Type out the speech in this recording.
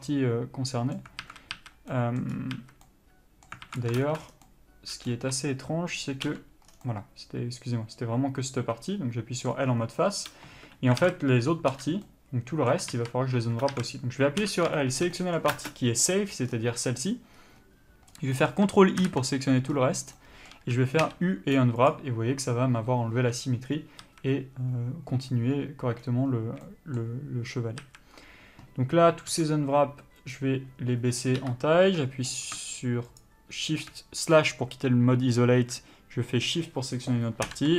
concernée. D'ailleurs, ce qui est assez étrange, c'est que, voilà, excusez-moi, c'était vraiment que cette partie, donc j'appuie sur L en mode face, et en fait, les autres parties, donc tout le reste, il va falloir que je les unwrap aussi. Donc je vais appuyer sur L, sélectionner la partie qui est safe, c'est-à-dire celle-ci. Je vais faire CTRL-I pour sélectionner tout le reste, et je vais faire U et unwrap, et vous voyez que ça va m'avoir enlevé la symétrie, et continuer correctement le chevalet. Donc là, tous ces unwraps, je vais les baisser en taille, j'appuie sur Shift// pour quitter le mode Isolate, je fais Shift pour sélectionner une autre partie,